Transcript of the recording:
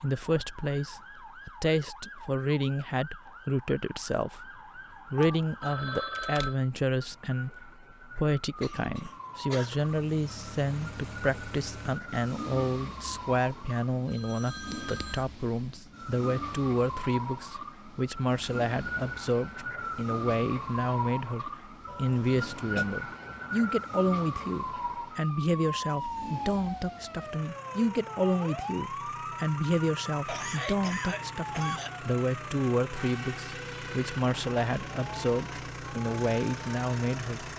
In the first place, a taste for reading had rooted itself. Reading of the adventurous and poetical kind. She was generally sent to practice on an old square piano in one of the top rooms. There were 2 or 3 books which Marcella had absorbed in a way it now made her envious to remember. "You get along with you, and behave yourself. Don't talk stuff to me. You get along with you, and behave yourself. Don't talk stuff to me." There were 2 or 3 books which Marcella had absorbed in a way it now made her